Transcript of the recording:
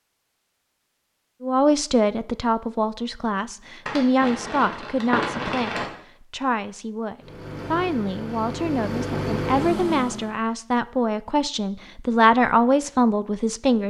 who always stood at the top of Walter's class, whom young Scott could not supplant, try as he would. Finally, Walter noticed that whenever the master asked that boy a question, the latter always fumbled with his fingers